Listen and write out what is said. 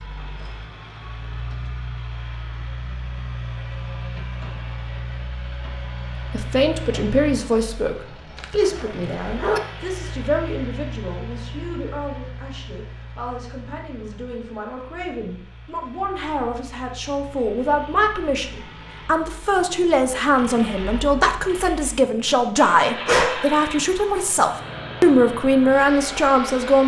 A faint but imperious voice spoke. Please put me down. This is the very individual who slew the Earl of Ashley while his companion was doing for my Lord Craven. Not one hair of his head shall fall without my permission, and the first who lays hands on him until that consent is given shall die. If I have to shoot him myself, the rumor of Queen Miranda's charms has gone